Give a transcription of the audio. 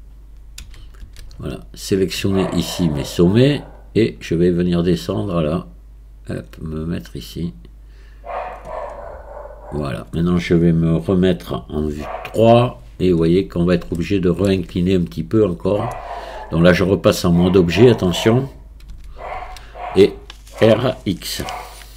Voilà, sélectionner ici mes sommets et je vais venir descendre là, hop, me mettre ici. Voilà, maintenant je vais me remettre en vue 3 et vous voyez qu'on va être obligé de réincliner un petit peu encore. Donc là je repasse en mode objet, attention, et RX.